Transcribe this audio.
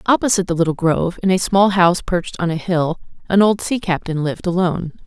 Opposite the little grove, in a small house perched on a hill, an old sea captain lived alone.